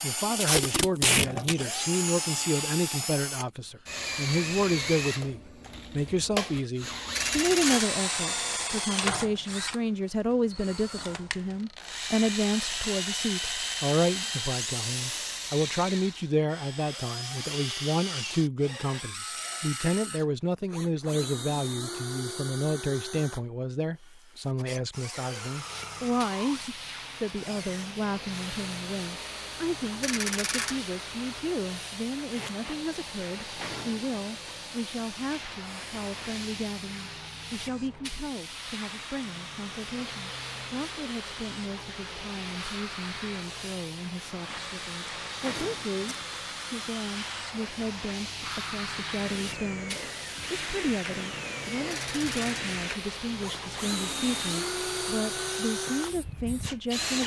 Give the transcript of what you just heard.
Your father has assured me he has neither seen nor concealed any Confederate officer, and his word is good with me. Make yourself easy. He made another effort, for conversation with strangers had always been a difficulty to him, and advanced toward the seat. All right, replied Calhoun. I will try to meet you there at that time with at least 1 or 2 good companies. Lieutenant, there was nothing in those letters of value to you from a military standpoint, was there? Suddenly asked Miss Osborne. Why, said the other, laughing and turning away. I think the moon looks as you wish me too. Then, if nothing has occurred, we shall have to call a friendly gathering. We shall be compelled to have a friendly consultation. Rockwood had spent most of his time in pacing to and fro in his soft slippers. But this is, he glanced, with head bent across the shadowy stones. It's pretty evident. One is too dark now to distinguish the stranger's features, but there seemed a faint suggestion of